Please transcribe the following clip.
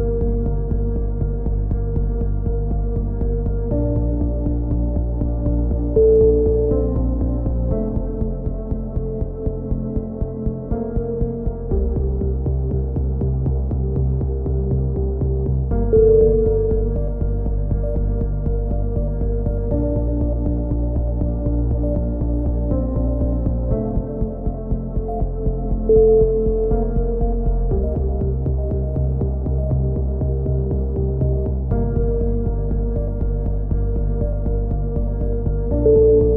(no speech)